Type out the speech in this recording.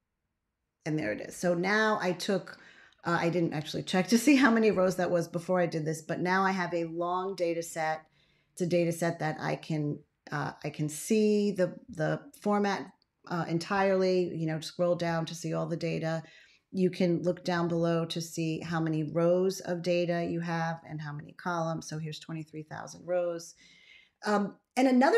And there it is. So now I took, I didn't actually check to see how many rows that was before I did this, but now I have a long data set. It's a data set that I can see the format entirely, you know, scroll down to see all the data. You can look down below to see how many rows of data you have and how many columns. So here's 23,000 rows. And another